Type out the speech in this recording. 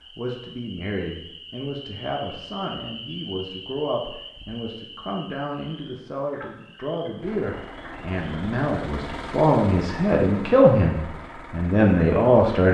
was to be married and was to have a son, and he was to grow up and was to come down into the cellar to draw the beer, and the mallet was to fall on his head and kill him. And then they all started